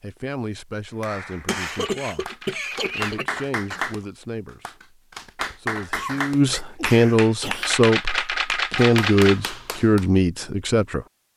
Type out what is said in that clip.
a family specialized in producing cloth and exchanged with its neighbors. So with shoes, candles, soap, canned goods, cured meats, etc.